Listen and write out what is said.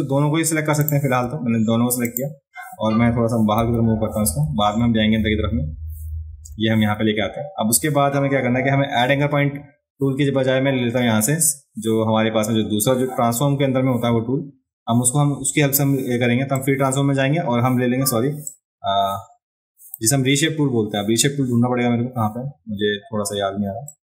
दोनों को ही सिलेक्ट कर सकते हैं। फिलहाल तो मैंने दोनों को सिलेक्ट किया और मैं थोड़ा सा बाहर की तरफ मूव करता हूँ इसको, बाद में हम जाएंगे अंदर की तरफ में। ये हम यहाँ पे लेके आते हैं। अब उसके बाद हमें क्या करना है कि हमें ऐड एंकर पॉइंट टूल की बजाय मैं ले लेता हूँ यहाँ से जो हमारे पास में जो दूसरा जो ट्रांसफॉर्म के अंदर में होता है वो टूल, हम उसकी हेल्प से हम ये करेंगे। तो हम फ्री ट्रांसफॉर्म में जाएंगे और हम ले लेंगे जिसे हम रीशेप टूल बोलते हैं। अब रीशेप टूल ढूंढना पड़ेगा मेरे को, कहाँ पे मुझे थोड़ा सा याद नहीं आ रहा।